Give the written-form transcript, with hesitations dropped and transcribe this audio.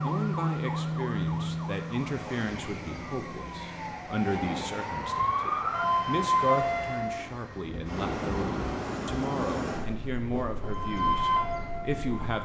Knowing by experience that interference would be hopeless under these circumstances, Miss Garth turned sharply and left the room. Tomorrow, and hear more of her views, if you have